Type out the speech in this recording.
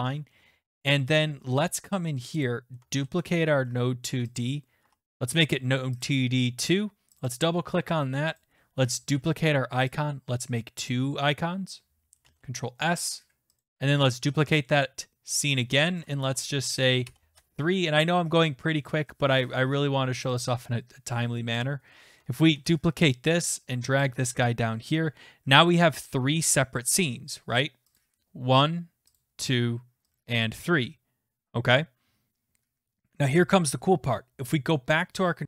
fine. And then let's come in here, duplicate our node 2D. Let's make it node 2D2. Let's double click on that. Let's duplicate our icon. Let's make 2 icons. Control S. And then let's duplicate that scene again. And let's just say 3. And I know I'm going pretty quick, but I really want to show this off in a timely manner. If we duplicate this and drag this guy down here, now we have 3 separate scenes, right? 1, 2, and 3. Okay. Now here comes the cool part. If we go back to our